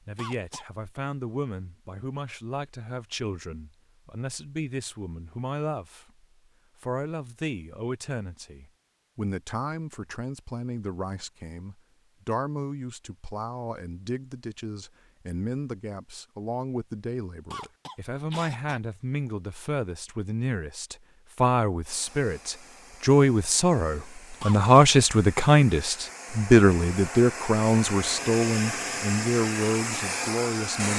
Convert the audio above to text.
Never yet have I found the woman by whom I should like to have children, unless it be this woman whom I love. For I love thee, O Eternity. When the time for transplanting the rice came, Dharmu used to plow and dig the ditches and mend the gaps along with the day laborer. If ever my hand hath mingled the furthest with the nearest, fire with spirit, joy with sorrow, and the harshest with the kindest, bitterly that their crowns were stolen and their robes of glorious